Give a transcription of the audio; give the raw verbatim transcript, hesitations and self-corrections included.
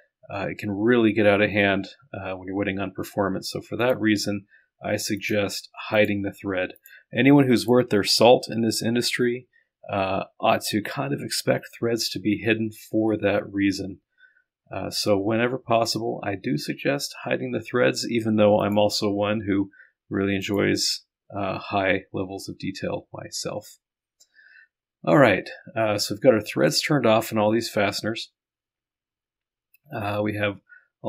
uh, it can really get out of hand uh, when you're waiting on performance. So for that reason, I suggest hiding the thread. Anyone who's worth their salt in this industry uh, ought to kind of expect threads to be hidden for that reason. Uh, so whenever possible, I do suggest hiding the threads, even though I'm also one who really enjoys uh, high levels of detail myself. All right, uh, so we've got our threads turned off in all these fasteners. Uh, we have